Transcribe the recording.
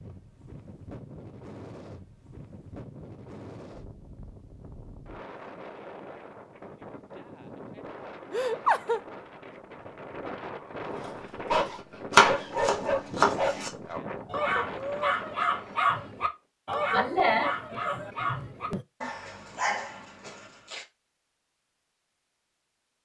(no speech)